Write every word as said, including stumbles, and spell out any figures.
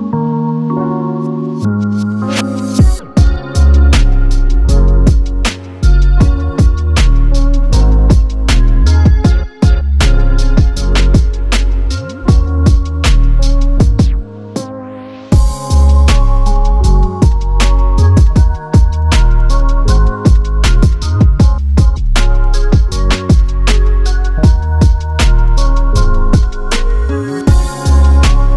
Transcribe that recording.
(no speech)